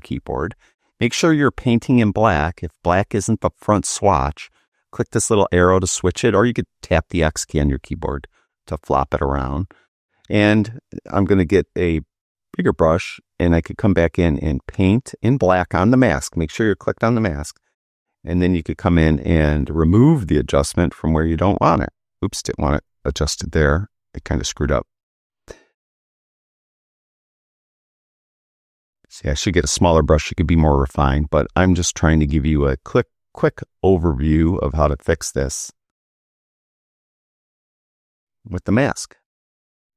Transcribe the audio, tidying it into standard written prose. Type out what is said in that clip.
keyboard. Make sure you're painting in black. If black isn't the front swatch, click this little arrow to switch it, or you could tap the X key on your keyboard to flop it around. And I'm going to get a bigger brush, and I could come back in and paint in black on the mask. Make sure you're clicked on the mask. And then you could come in and remove the adjustment from where you don't want it. Oops, didn't want it adjusted there. It kind of screwed up. See, I should get a smaller brush. It could be more refined, but I'm just trying to give you a quick overview of how to fix this with the mask.